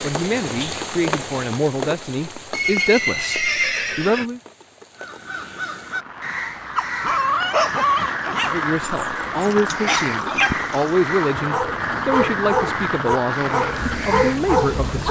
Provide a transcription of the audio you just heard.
when humanity, created for an immortal destiny, is deathless. The revolution rigorous health, always Christianity, always religion, though we should like to speak of the laws only, of the labor of the